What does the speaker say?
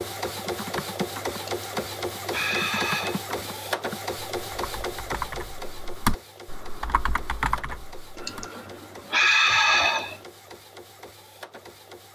(no speech)